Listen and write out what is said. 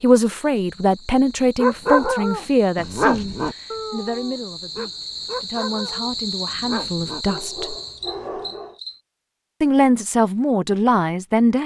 He was afraid with that penetrating, faltering fear that seemed, in the very middle of a beat, to turn one's heart into a handful of dust. Nothing lends itself more to lies than death.